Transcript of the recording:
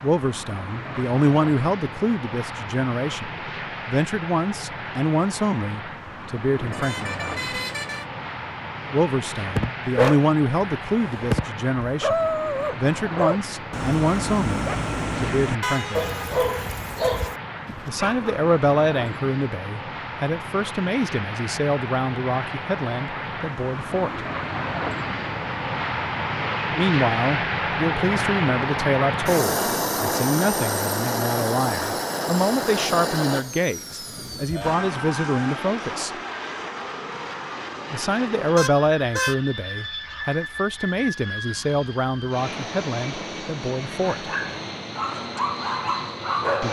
Wolverstone, the only one who held the clue to this degeneration, ventured once, and once only, to beard him frankly about it. Wolverstone, the only one who held the clue to this degeneration, ventured once, and once only, to beard him frankly about it. The sign of the Arabella at anchor in the bay had at first amazed him as he sailed around the rocky headland that bore the fort. Meanwhile, you are pleased to remember the tale I've told, and saying nothing that I am not a liar. A moment they sharpened in their gaze, as he brought his visitor into focus. The sign of the Arabella at anchor in the bay had at first amazed him as he sailed around the rocky headland that bore the fort.